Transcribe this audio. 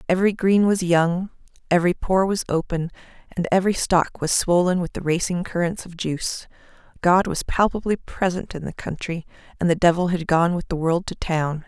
Every green was young, every pore was open, and every stalk was swollen with the racing currents of juice. God was palpably present in the country, and the devil had gone with the world to town,